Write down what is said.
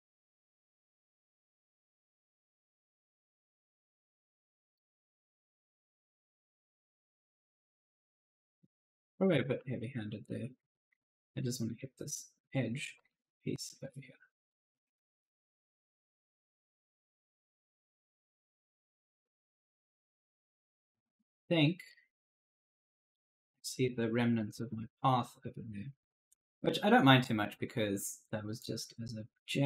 Probably a bit heavy-handed there. I just want to hit this edge piece over here. I think I see the remnants of my path over there, which I don't mind too much because that was just as a